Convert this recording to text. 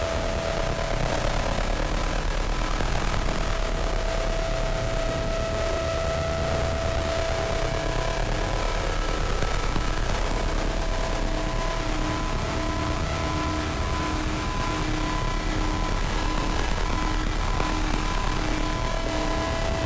(no speech)